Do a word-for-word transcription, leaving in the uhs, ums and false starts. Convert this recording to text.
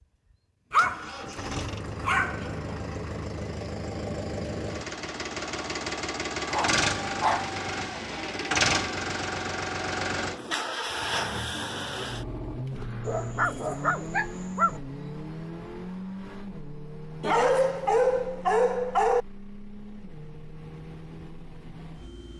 (no speech)